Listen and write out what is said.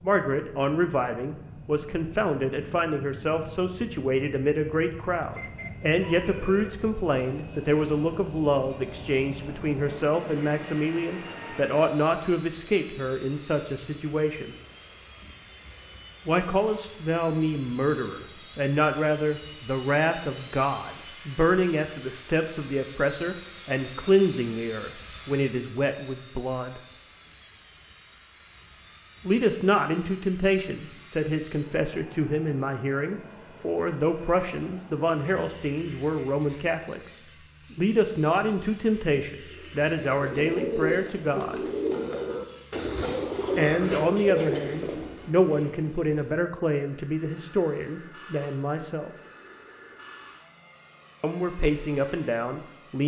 Margaret, on reviving, was confounded at finding herself so situated amid a great crowd; and yet the prudes complained that there was a look of love exchanged between herself and Maximilian that ought not to have escaped her in such a situation. "Why callest thou me murderer, and not rather the wrath of God, burning after the steps of the oppressor, and cleansing the earth when it is wet with blood?" "Lead us not into temptation," said his confessor to him in my hearing, for, though Prussians, the Von Harrelsteins were Roman Catholics. "Lead us not into temptation, that is our daily prayer to God." And, on the other hand, no one can put in a better claim to be the historian than myself. Some were pacing up and down, leaning